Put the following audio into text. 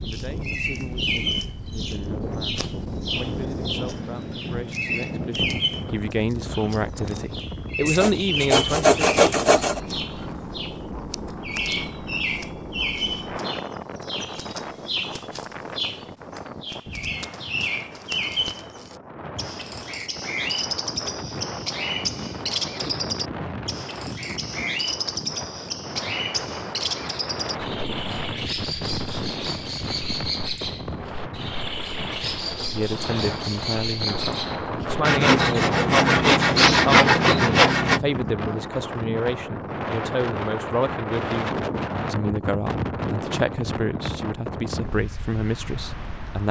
Today, Stephen was taken to the villa of a man. When he busied himself about the preparations for the expedition, he regained his former activity. It was on the evening of the 25th of August. He had attended entirely himself. Smiling inwardly at the calm of the evening, favoured them with his customary oration, in a tone of the most rollicking good humour. It was Amina Garral, and to check her spirits she would have to be separated from her mistress, and